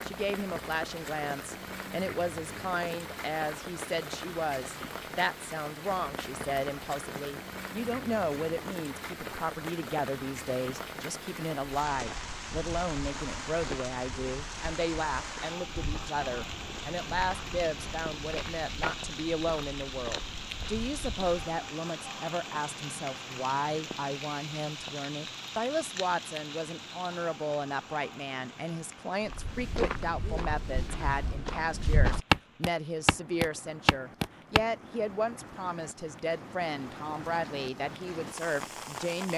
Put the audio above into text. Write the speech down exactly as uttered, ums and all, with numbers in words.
She gave him a flashing glance, and it was as kind as he said she was. That sounds wrong, she said impulsively. You don't know what it means keeping property together these days, just keeping it alive, let alone making it grow the way I do. And they laughed and looked at each other, and at last Bibbs found what it meant not to be alone in the world. Do you suppose that lummox ever asked himself why I want him to learn it? Silas Watson was an honorable and upright man, and his client's frequent doubtful methods had, in past years, met his severe censure. Yet he had once promised his dead friend, Tom Bradley, that he would serve Jane